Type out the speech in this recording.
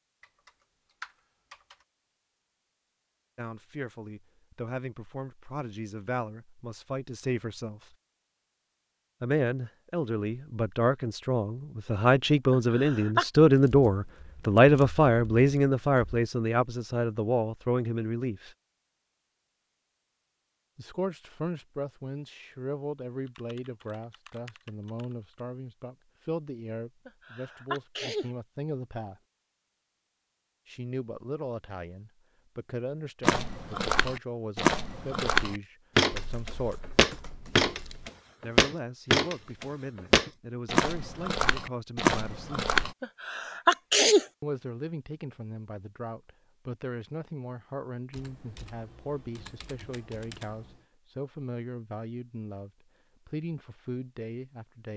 Down fearfully, though having performed prodigies of valor, must fight to save herself. A man, elderly, but dark and strong, with the high cheekbones of an Indian, stood in the door, the light of a fire blazing in the fireplace on the opposite side of the wall, throwing him in relief. The scorched furnace-breath winds shriveled every blade of grass, dust, and the moan of starving stock filled the air. Vegetables became a thing of the past. She knew but little Italian, but could understand that the cordial was a febrifuge of some sort. Nevertheless, he awoke before midnight, and it was a very slight thing that caused him to come out of sleep. Was their living taken from them by the drought? But there is nothing more heart-rending than to have poor beasts, especially dairy cows, so familiar, valued, and loved, pleading for food day after day.